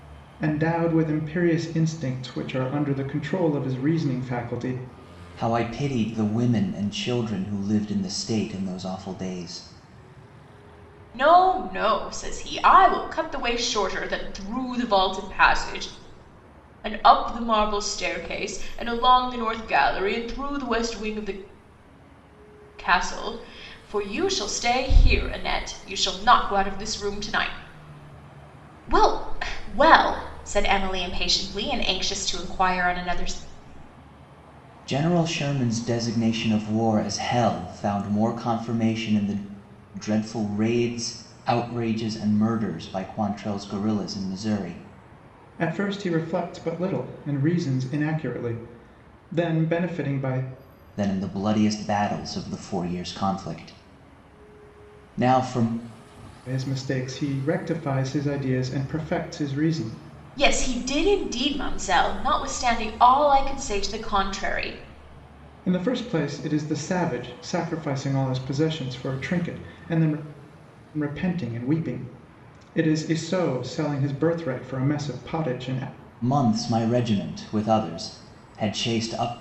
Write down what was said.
Endowed with imperious instincts which are under the control of his reasoning faculty. How I pitied the women and children who lived in the state in those awful days. No, no, says he, I will cut the way shorter than through the vaulted passage, and up the marble staircase, and along the north gallery, and through the west wing of the castle. For you shall stay here, Annette. You shall not go out of this room tonight. Well, well, said Emily impatiently, and anxious to inquire on another. General Sherman's designation of war as hell found more confirmation in the dreadful raids, outrages, and murders by Quantrell's guerrillas in Missouri. At first he reflects but little, and reasons inaccurately. Then, benefiting by... Then in the bloodiest battles of the 4 years' conflict. Now from his mistakes he rectifies his ideas and perfects his reason. Yes, he did indeed, Mademoiselle, notwithstanding all I could say to the contrary. In the first place, it is the savage, sacrificing all his possessions for a trinket, and then repenting and weeping. It is Issoe selling his birthright for a mess of pottage and... Months my regiment, with others, had chased up